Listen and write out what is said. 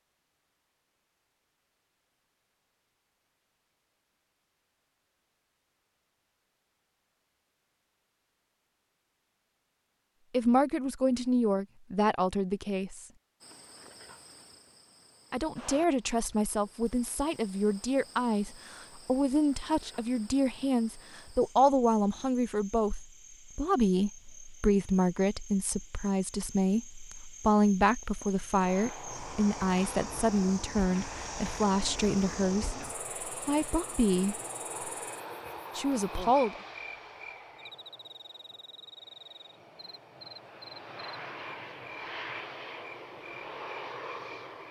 If Margaret was going to New York, that altered the case. I don't dare to trust myself within sight of your dear eyes, or within touch of your dear hands, though all the while I'm hungry for both. Bobby, breathed Margaret in surprised dismay, falling back before the fire in the eyes that suddenly turned and flashed straight into hers. Why, Bobby? She was appalled.